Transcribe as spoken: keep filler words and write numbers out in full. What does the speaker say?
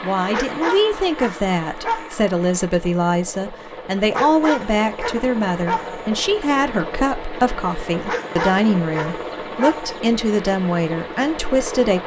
"Why didn't we think of that?" said Elizabeth Eliza, and they all went back to their mother, and she had her cup of coffee. The dining room looked into the dumbwaiter, untwisted a